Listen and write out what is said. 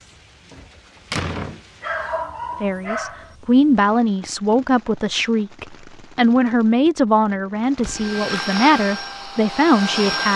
Aries, Queen Balanice woke up with a shriek, and when her maids of honor ran to see what was the matter, they found she had